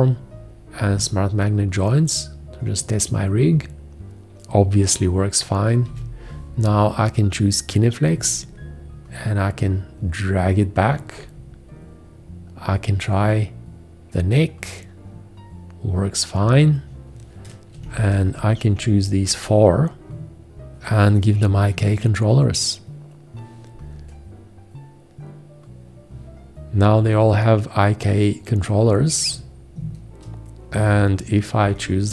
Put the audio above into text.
and smart magnet joints to just test my rig. Obviously works fine. Now I can choose Kineflex and I can drag it back. I can try the neck, works fine. And I can choose these 4 and give them IK controllers. Now they all have IK controllers, and if I choose